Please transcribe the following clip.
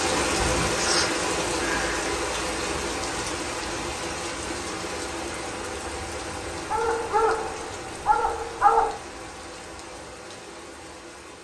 (no speech)